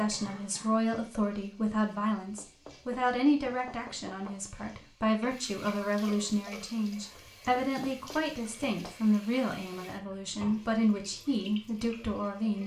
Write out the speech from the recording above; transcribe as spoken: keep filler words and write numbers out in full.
possession of his royal authority without violence, without any direct action on his part, by virtue of a revolutionary change, evidently quite distinct from the real aim of evolution, but in which he, the Duc d'Orleans,